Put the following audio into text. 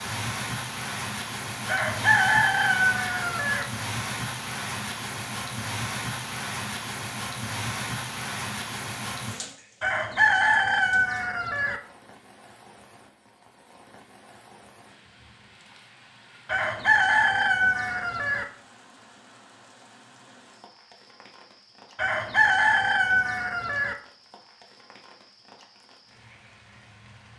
(no speech)